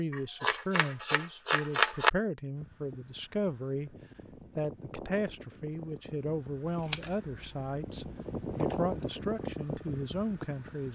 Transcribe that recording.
previous occurrences would have prepared him for the discovery that the catastrophe which had overwhelmed other sites had brought destruction to his own country